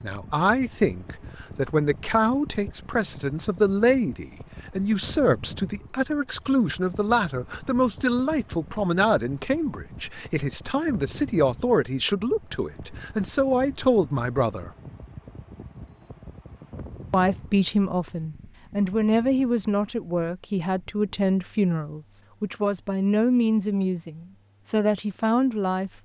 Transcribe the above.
Now, I think that when the cow takes precedence of the lady and usurps to the utter exclusion of the latter the most delightful promenade in Cambridge, it is time the city authorities should look to it, and so I told my brother. Wife beat him often, and whenever he was not at work he had to attend funerals, which was by no means amusing, so that he found life